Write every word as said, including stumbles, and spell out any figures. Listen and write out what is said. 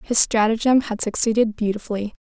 His stratagem had succeeded beautifully.